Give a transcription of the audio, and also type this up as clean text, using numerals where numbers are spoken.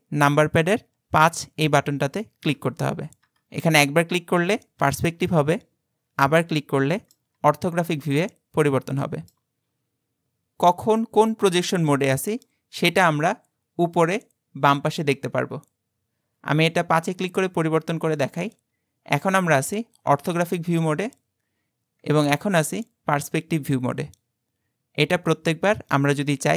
Number প্যাডের 5 এই বাটনটাতে click করতে হবে। এখানে একবার ক্লিক করলে পার্সপেক্টিভ হবে, আবার ক্লিক করলে অর্থোগ্রাফিক ভিউয়ে পরিবর্তন হবে। কখন কোন প্রজেকশন মোডে আছি সেটা আমরা উপরে বাম পাশে দেখতে পারবো। আমি এটা 5-এ ক্লিক করে পরিবর্তন করে দেখাই। এখন আমরা আছি অর্থোগ্রাফিক ভিউ মোডে এবং এখন আছি পার্সপেক্টিভ ভিউ মোডে। এটা প্রত্যেকবার আমরা যদি চাই